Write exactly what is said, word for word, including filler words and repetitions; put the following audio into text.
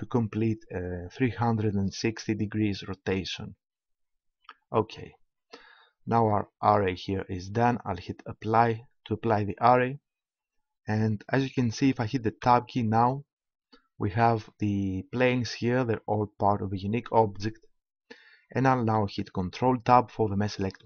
to complete a three hundred sixty degrees rotation. Okay, now our array here is done. I'll hit apply to apply the array, and as you can see, if I hit the tab key now, we have the planes here. They're all part of a unique object, and I'll now hit control tab for the mesh select